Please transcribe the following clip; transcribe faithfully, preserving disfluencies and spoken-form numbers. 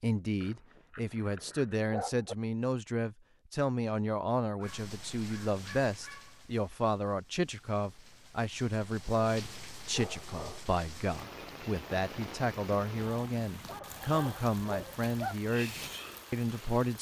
Indeed, if you had stood there and said to me, Nozdrev, tell me on your honor which of the two you love best, your father or Chichikov, I should have replied, Chichikov, by God. With that, he tackled our hero again. Come, come, my friend, he urged, and departed